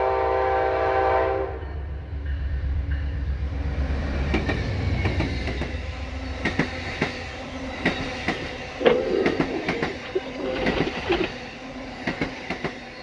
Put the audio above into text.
(no speech)